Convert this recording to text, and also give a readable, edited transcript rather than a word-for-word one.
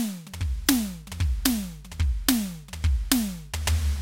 (no speech)